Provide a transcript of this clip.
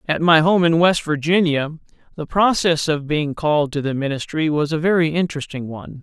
At my home in West Virginia, the process of being called to the ministry was a very interesting one.